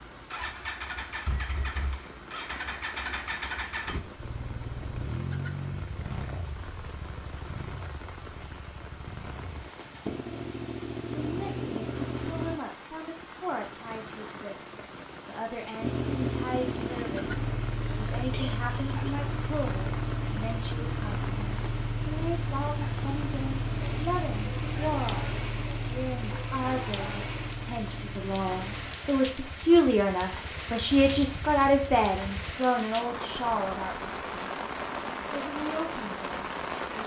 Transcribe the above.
When listening to warm up on the chord tied to his wrist, the other end being tied to her wrist, if anything happened he might pull her, and then she would come to him, "Live long asunder, loving, warm," during the ardour of pent galore. It was peculiar enough, but she had just got out of bed and thrown an old shawl about her. Presently he opened the door.